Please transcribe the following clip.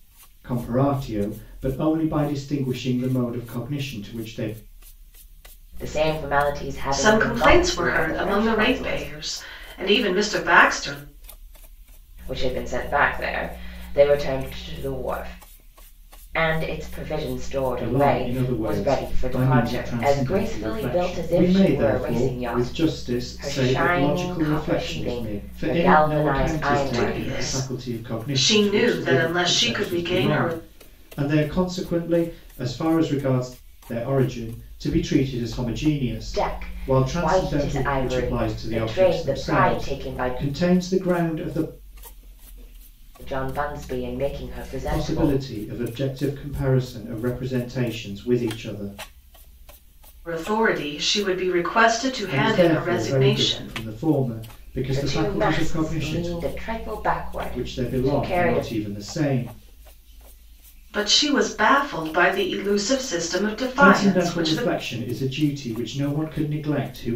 comparatio, but only by distinguishing the mode of cognition to which they... The same formalities have... Some complaints were heard among the ratepayers, and even Mr. Baxter... which had been sent back there. They returned to the wharf, and its provisions stored away was ready for departure, as gracefully built as if she were a racing yacht. With justice, her shining copper sheathing, her galvanized ironwork. She knew that unless she could regain her... And they are consequently, as far as regards their origin, to be treated as homogeneous, while transcendental, which applies to the objects themselves, contains the ground of the John Bunsby in making her presentable. Possibility of objective comparison of representations with each other. For authority, she would be requested to hand in a resignation. From the former, because the faculties of cognition, which they belong, are not even the same. But she was baffled by the elusive system of defiance. Transcendental reflection is a duty which no one could neglect who